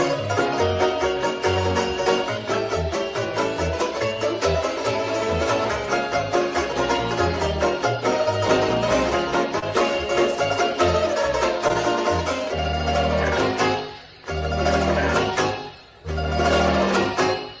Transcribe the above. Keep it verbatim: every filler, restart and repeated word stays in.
(no speech)